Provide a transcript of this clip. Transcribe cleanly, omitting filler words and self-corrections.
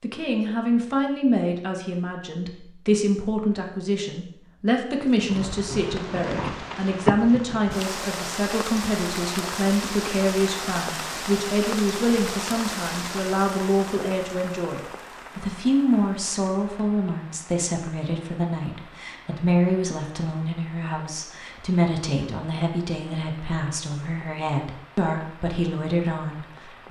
The king, having finally made, as he imagined, this important acquisition, left the commissioners to sit at Berwick and examine the titles of the several competitors who claimed the precarious crown, which Edward was willing for some time to allow the lawful heir to enjoy. With a few more sorrowful remarks, they separated for the night, and Mary was left alone in her house to meditate on the heavy day that had passed over her head. Dark, but he loitered on,